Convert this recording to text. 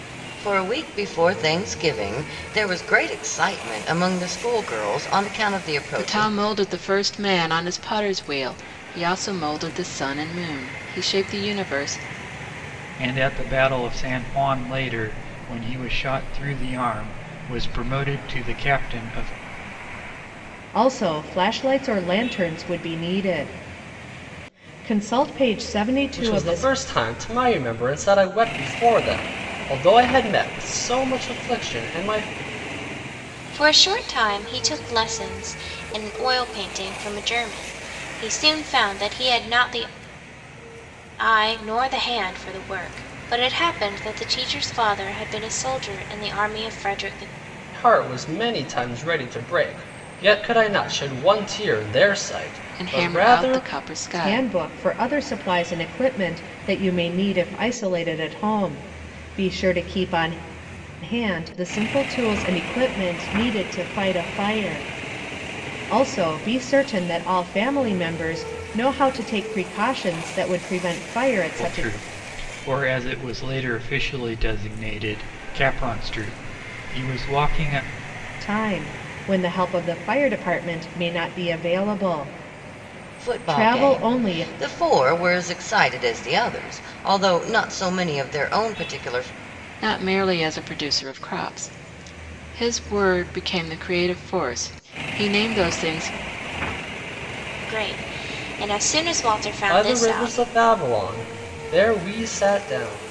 For a week before Thanksgiving, there was great excitement among the schoolgirls on account of the approaching. The Tao molded the first man on his potter's wheel. He also molded the sun and moon. He shaped the universe. And at the Battle of San Juan later, when he was shot through the arm, was promoted to the captain of. Also, flashlights or lanterns would be needed. Consult page 72 Which was the first time, to my remembrance, that I wept before them, although I had met with so much affliction and my. For a short time he took lessons in oil painting from a German. He soon found that he had not the eye nor the hand for the work, but it happened that the teacher's father had been a soldier in the army of Frederick the. My heart was many times ready to break, yet could I not shed one tear in their sight, and hammer out the copper sky. Handbook for other supplies and equipment that you may need if isolated at home. Be sure to keep on hand the simple tools and equipment needed to fight a fire. Also, be certain that all family members know how to take precautions that would prevent fire at such a. Or as it was later officially designated, Kapronstrup. He was walking at time when the help of the fire department may not be available. Football Travel game. Only. The four were as excited as the others, although not so many of their own particular. Not merely as a producer of crops. His word became the creative force. He named those things. Great. And as soon as Walter found this out. By the rivers of Babylon, there we sat down.